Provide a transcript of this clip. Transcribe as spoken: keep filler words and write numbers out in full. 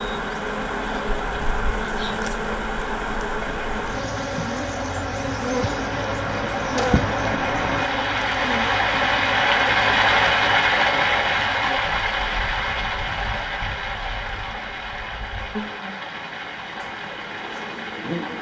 (no speech)